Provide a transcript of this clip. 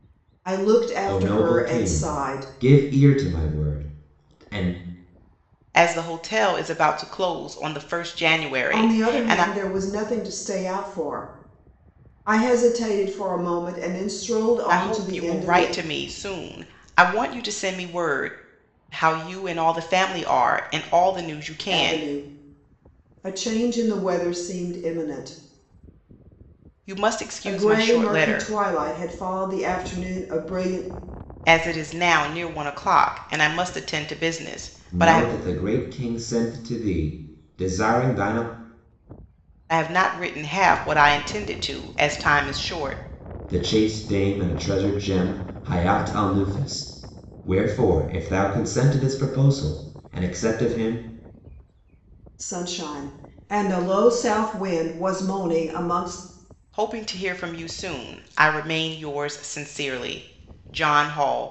I looked after her and sighed. Give ear to my word. And as the hotel is about to close on the 1st January. On the other hand, there was nothing to stay out for. I hesitated for a moment and then strolled on to the end of it. I hope you will write to me soon. I want you to send me word how you and all the family are and all the news you can. Avenue. A change in the weather seemed imminent. You must excuse my short letter. A gray, murky twilight had followed the afternoon of brilliant, as it is now near 1 o'clock, and I must attend to business. But I have that the great king sent to thee, desiring thine. I have not written half what I intended to, as time is short. The chaste dame and a treasured gem, Hayat al-Nufus. Wherefore, if thou consent to this proposal, and accept of him. Sunshine, and the low south wind was moaning amongst. Hoping to hear from you soon, I remain yours sincerely, John Hall.